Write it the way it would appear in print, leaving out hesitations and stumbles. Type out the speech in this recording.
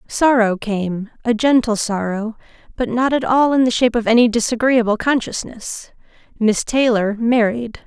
Sorrow came, a gentle sorrow, but not at all in the shape of any disagreeable consciousness. Miss Taylor married.